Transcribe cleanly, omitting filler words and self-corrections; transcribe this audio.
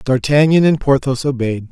D'Artagnan and Porthos obeyed.